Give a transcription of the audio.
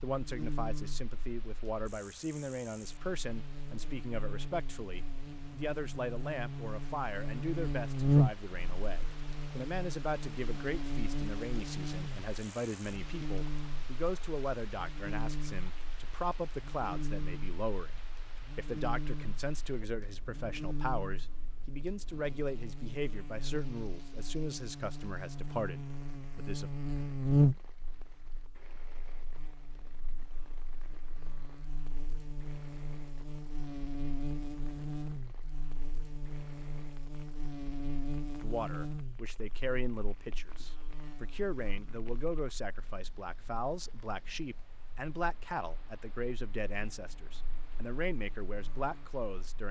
The one signifies his sympathy with water by receiving the rain on his person and speaking of it respectfully. The others light a lamp or a fire and do their best to drive the rain away. When a man is about to give a great feast in the rainy season and has invited many people, he goes to a weather doctor and asks him to prop up the clouds that may be lowering. If the doctor consents to exert his professional powers, he begins to regulate his behavior by certain rules as soon as his customer has departed. But this water, which they carry in little pitchers. For cure rain, the Wagogo sacrifice black fowls, black sheep, and black cattle at the graves of dead ancestors, and the rainmaker wears black clothes during